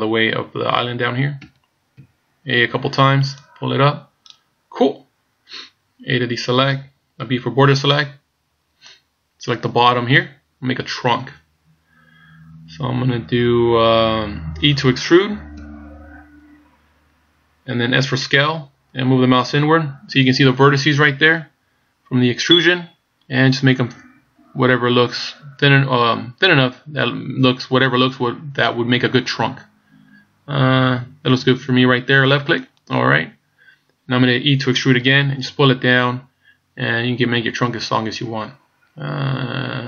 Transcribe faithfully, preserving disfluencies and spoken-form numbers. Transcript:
the way of the island down here. A a couple times, pull it up. Cool. A to deselect, a B for border select. Select the bottom here, make a trunk. So I'm going to do um, E to extrude, and then S for scale, and move the mouse inward. So you can see the vertices right there from the extrusion, and just make them whatever looks thin, um, thin enough that looks whatever looks what that would make a good trunk. Uh, that looks good for me right there. Left click. All right. Now I'm going to E to extrude again and just pull it down, and you can make your trunk as long as you want. Uh,